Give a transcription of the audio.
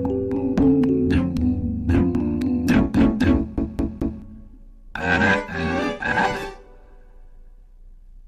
(no speech)